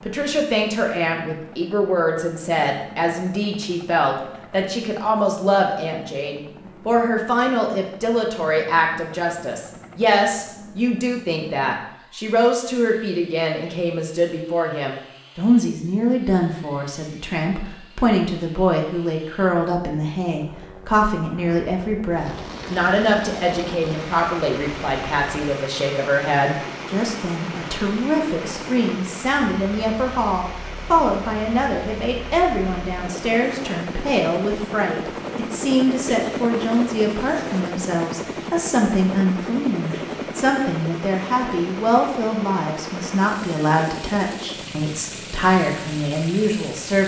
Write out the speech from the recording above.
Patricia thanked her aunt with eager words and said, as indeed she felt, that she could almost love Aunt Jane for her final, if dilatory, act of justice. Yes, you do think that. She rose to her feet again and came and stood before him. Jonesy's nearly done for, said the tramp, pointing to the boy who lay curled up in the hay, coughing at nearly every breath. Not enough to educate him properly, replied Patsy with a shake of her head. Just then, a terrific scream sounded in the upper hall, followed by another that made everyone downstairs turn pale with fright. It seemed to set poor Jonesy apart from themselves as something unclean, something that their happy, well-filled lives must not be allowed to touch. It's tired from the unusual service.